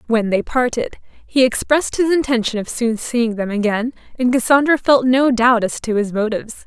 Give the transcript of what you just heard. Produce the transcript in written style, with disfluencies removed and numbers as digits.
When they parted, he expressed his intention of soon seeing them again, and Cassandra felt no doubt as to his motives.